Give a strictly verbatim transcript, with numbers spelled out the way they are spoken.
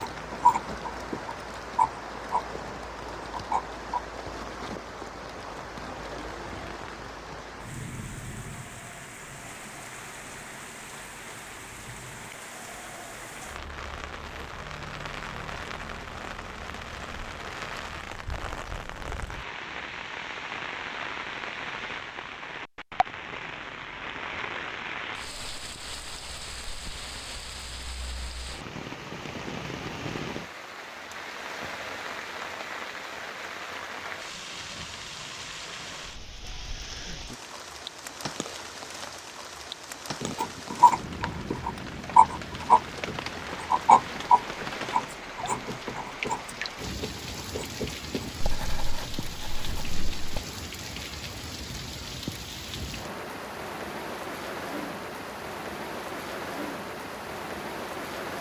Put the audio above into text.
(no speech)